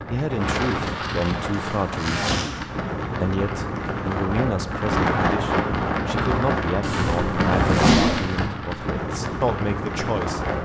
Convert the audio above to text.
He had in truth gone too far to reason, and yet, in Verena's present condition, she could not be acting on either feeling or threats. Don't make the choice.